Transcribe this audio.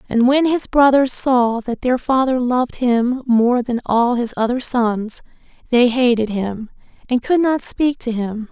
And when his brothers saw that their father loved him more than all his other sons, they hated him, and could not speak to him.